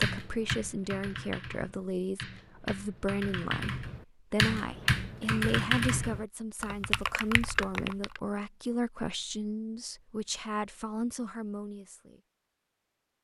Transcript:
the capricious and daring character of the ladies of the Brandon line than I, and they had discovered some signs of a coming storm in the oracular questions which had fallen so harmoniously